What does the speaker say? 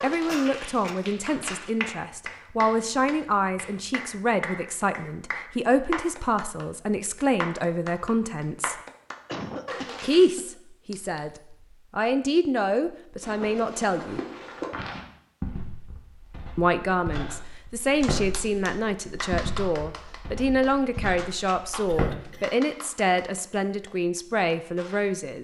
Everyone looked on with intensest interest, while with shining eyes and cheeks red with excitement, he opened his parcels and exclaimed over their contents. "Peace," he said. "I indeed know, but I may not tell you." White garments, the same she had seen that night at the church door, but he no longer carried the sharp sword, but in its stead a splendid green spray full of roses.